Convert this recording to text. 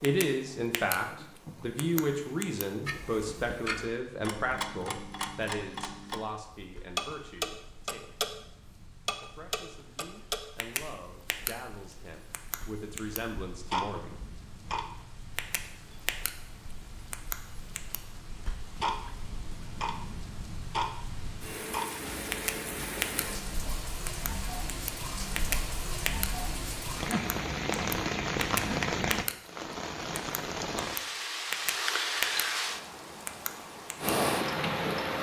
It is, in fact, the view which reason, both speculative and practical, that is, philosophy and virtue, take. The freshness of youth and love dazzles him with its resemblance to morning.